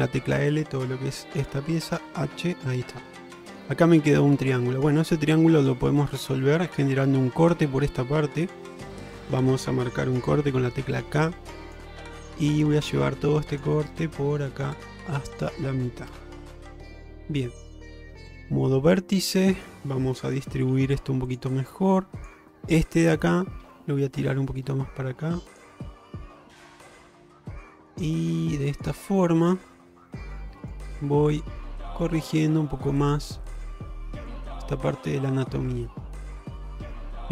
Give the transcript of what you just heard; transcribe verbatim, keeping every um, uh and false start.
la tecla L, todo lo que es esta pieza, H, ahí está. Acá me quedó un triángulo. Bueno, ese triángulo lo podemos resolver generando un corte por esta parte. Vamos a marcar un corte con la tecla K. Y voy a llevar todo este corte por acá hasta la mitad. Bien. Modo vértice. Vamos a distribuir esto un poquito mejor. Este de acá lo voy a tirar un poquito más para acá. Y de esta forma voy corrigiendo un poco más esta parte de la anatomía.